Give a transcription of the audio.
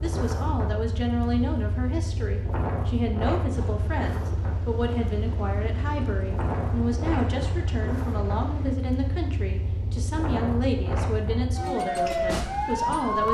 This was all that was generally known of her history. She had no visible friends but what had been acquired at Highbury, and was now just returned from a long visit in the country to some young ladies who had been at school there with her, was all that was